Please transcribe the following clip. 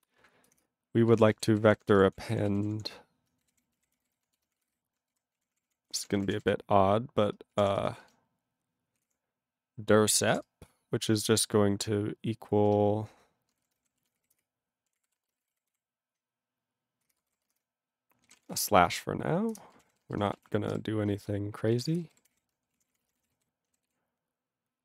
we would like to vector append. It's going to be a bit odd, but dirSep, which is just going to equal a slash for now. We're not going to do anything crazy.